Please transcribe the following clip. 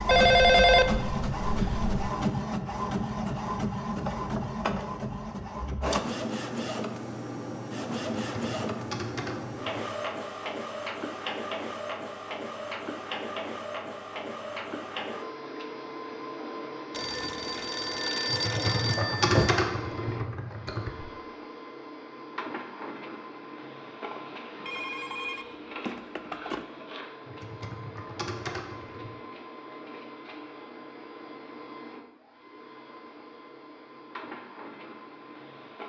(no speech)